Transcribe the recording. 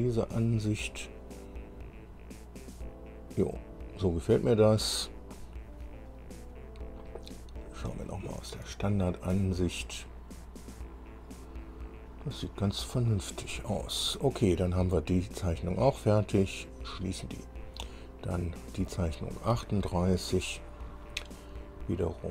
Diese Ansicht. Jo, so gefällt mir das. Schauen wir nochmal aus der Standardansicht. Das sieht ganz vernünftig aus. Okay, dann haben wir die Zeichnung auch fertig. Schließen die. Dann die Zeichnung 38. Wiederum